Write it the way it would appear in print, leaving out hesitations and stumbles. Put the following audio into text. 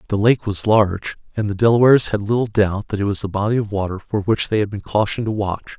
The lake was large, and the Delawares had little doubt that it was the body of water for which they had been cautioned to watch.